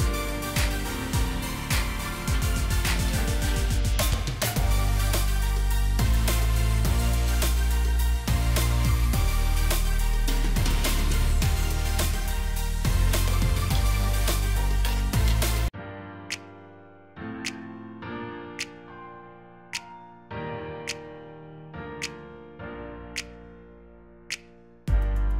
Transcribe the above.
(no speech)